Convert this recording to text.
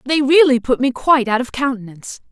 They really put me quite out of countenance.